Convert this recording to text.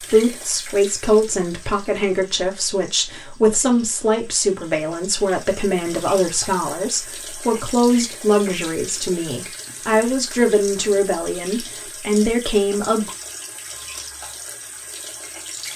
boots, waistcoats, and pocket handkerchiefs, which, with some slight superveillance, were at the command of other scholars, were closed luxuries to me. I was driven to rebellion, and there came a